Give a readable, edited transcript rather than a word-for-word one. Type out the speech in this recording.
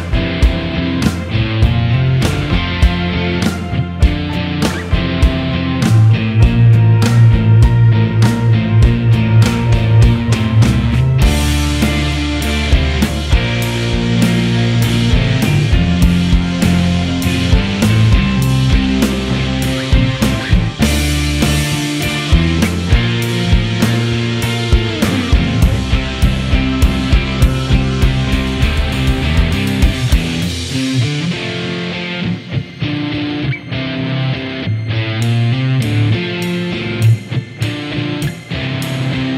(no speech)